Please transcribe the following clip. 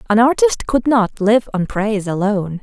An artist could not live on praise alone.